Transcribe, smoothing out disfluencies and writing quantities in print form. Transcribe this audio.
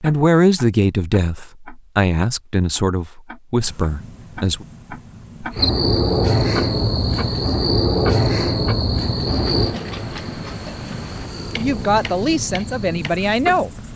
"And where is the gate of death?" I asked in a sort of whisper, as You've got the least sense of anybody I know.